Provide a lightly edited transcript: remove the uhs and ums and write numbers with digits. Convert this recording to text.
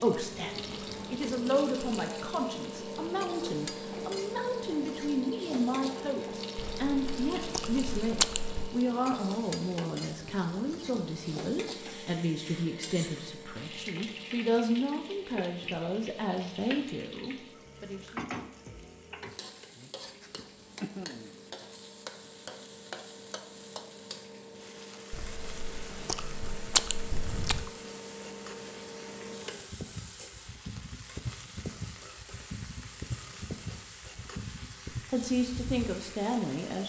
Oh, Stanley, it is a load upon my conscience, a mountain between me and my hopes. And yet, Miss Lane, we are all more or less cowards or deceivers, at least to the extent of suppression. She does not encourage fellows as they do. But if she... had ceased to think of Stanley as